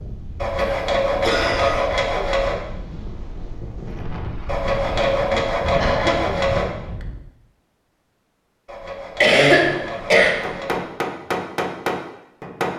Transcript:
(no speech)